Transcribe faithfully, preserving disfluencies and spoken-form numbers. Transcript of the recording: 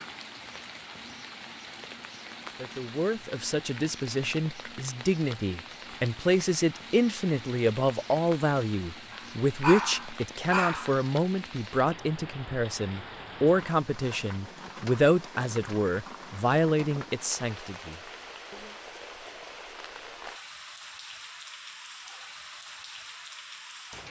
That the worth of such a disposition is dignity, and places it infinitely above all value, with which it cannot for a moment be brought into comparison or competition without, as it were, violating its sanctity.